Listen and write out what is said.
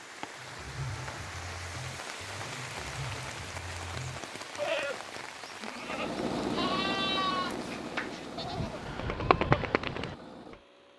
(no speech)